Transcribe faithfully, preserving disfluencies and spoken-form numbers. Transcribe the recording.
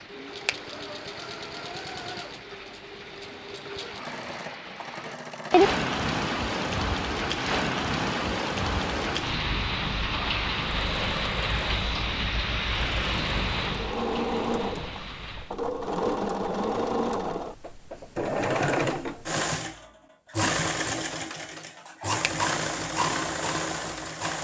(no speech)